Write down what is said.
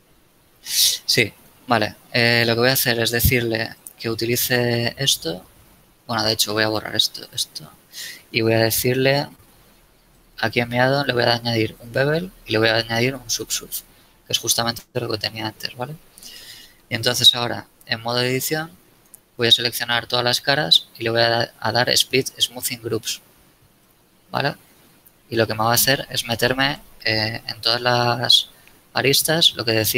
Sí, vale. Lo que voy a hacer es decirle que utilice esto. Bueno, de hecho voy a borrar esto. Y voy a decirle, aquí en mi addon le voy a añadir un bevel y le voy a añadir un subsurf, que es justamente lo que tenía antes, ¿vale? Y entonces ahora, en modo edición, voy a seleccionar todas las caras y le voy a dar Split Smoothing Groups, ¿vale? Y lo que me va a hacer es meterme en todas las aristas, lo que decía